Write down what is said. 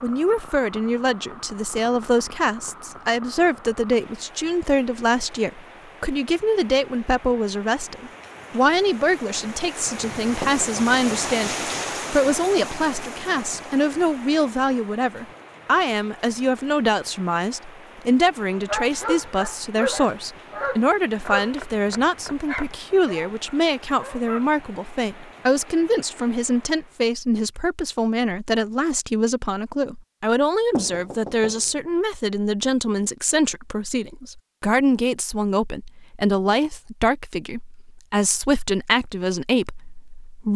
When you referred in your ledger to the sale of those casts, I observed that the date was June 3rd of last year. Could you give me the date when Beppo was arrested? Why any burglar should take such a thing passes my understanding, for it was only a plaster cast, and of no real value whatever. I am, as you have no doubt surmised, endeavoring to trace these busts to their source, in order to find if there is not something peculiar which may account for their remarkable fate. I was convinced from his intent face and his purposeful manner that at last he was upon a clue. I would only observe that there is a certain method in the gentleman's eccentric proceedings. Garden gates swung open, and a lithe, dark figure, as swift and active as an ape,